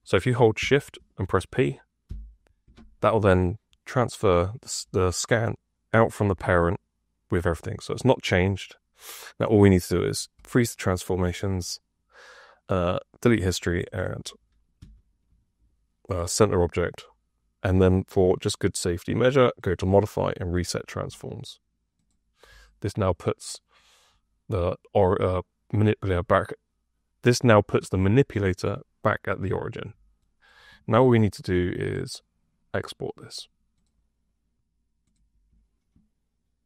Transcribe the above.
So if you hold Shift and press P, that will then transfer the scan out from the parent with everything. So it's not changed. Now all we need to do is freeze the transformations, delete history, and center object. And then for just good safety measure, go to Modify and Reset Transforms. This now puts the manipulator back. This now puts the manipulator back at the origin. Now all we need to do is export this.